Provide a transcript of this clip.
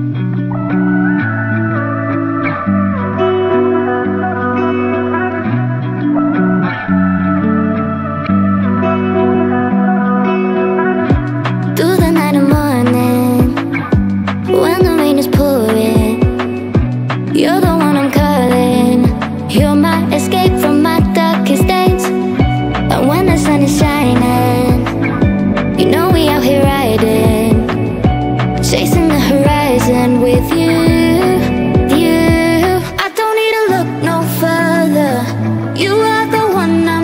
(no speech)